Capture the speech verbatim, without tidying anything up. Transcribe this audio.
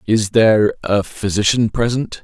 Is there a physician present?